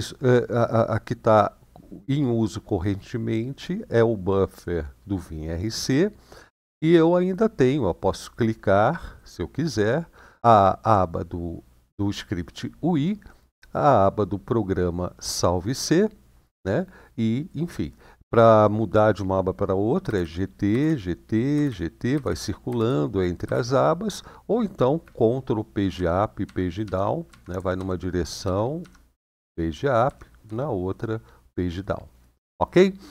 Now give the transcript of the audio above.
Aqui está em uso correntemente, é o buffer do WinRC, e eu ainda tenho, eu posso clicar, se eu quiser, a aba do script UI, a aba do programa salve-c, né? E, enfim, para mudar de uma aba para outra é GT, vai circulando entre as abas, ou então Ctrl Page Up e Page Down, né? Vai numa direção, Page Up, na outra, Page Down. Ok?